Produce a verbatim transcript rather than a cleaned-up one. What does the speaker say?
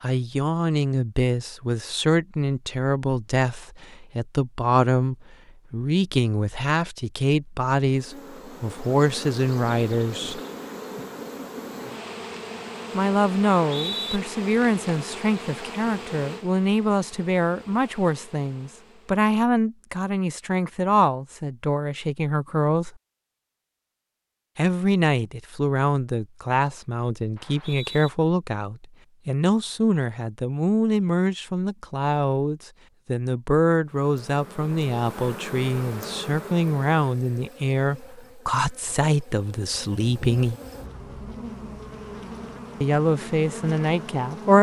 a yawning abyss with certain and terrible death at the bottom, reeking with half-decayed bodies of horses and riders. My love, no. Perseverance and strength of character will enable us to bear much worse things. But I haven't got any strength at all, said Dora, shaking her curls. Every night it flew round the glass mountain, keeping a careful lookout, and no sooner had the moon emerged from the clouds than the bird rose up from the apple tree and, circling round in the air, caught sight of the sleeping a yellow face in a nightcap, or